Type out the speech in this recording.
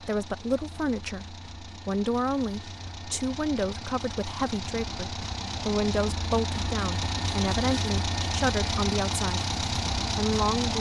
There was but little furniture, one door only, 2 windows covered with heavy drapery, the windows bolted down and evidently shuttered on the outside, and long